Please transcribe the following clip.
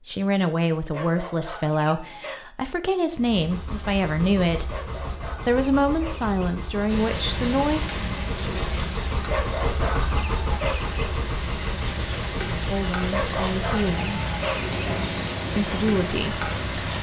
She ran away with a worthless fellow. I forget his name, if I ever knew it." There was a moment's silence, during which the noise holding on the ceiling. Incredulity.